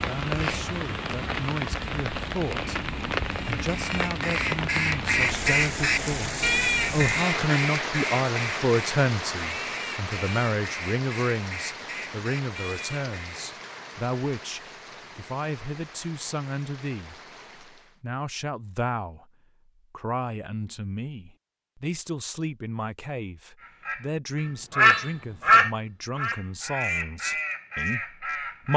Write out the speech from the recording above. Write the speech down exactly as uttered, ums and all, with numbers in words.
I'm very sure that noise clear thought, and just now there came to me such delicate thoughts. Oh, how can I not be island for eternity, and for the marriage ring of rings, the ring of the returns, thou which, if I have hitherto sung unto thee, now shalt thou cry unto me. They still sleep in my cave, their dream still drinketh of my drunken songs.